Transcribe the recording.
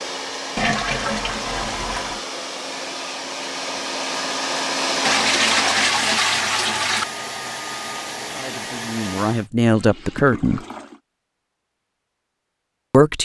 Where I have nailed up the curtain. Work